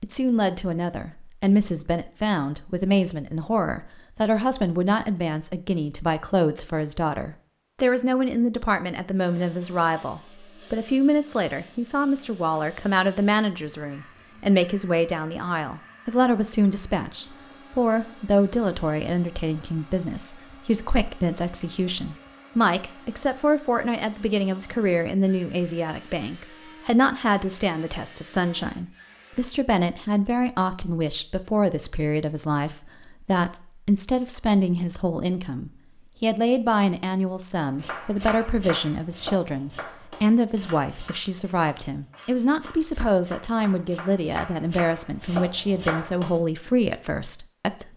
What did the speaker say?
It soon led to another, and Mrs. Bennet found, with amazement and horror, that her husband would not advance a guinea to buy clothes for his daughter. There was no one in the department at the moment of his arrival, but a few minutes later he saw Mr. Waller come out of the manager's room and make his way down the aisle. His letter was soon dispatched, for, though dilatory in undertaking business, he was quick in its execution. Mike, except for a fortnight at the beginning of his career in the New Asiatic Bank, had not had to stand the test of sunshine. Mr. Bennet had very often wished before this period of his life that, instead of spending his whole income, he had laid by an annual sum for the better provision of his children and of his wife if she survived him. It was not to be supposed that time would give Lydia that embarrassment from which she had been so wholly free at first.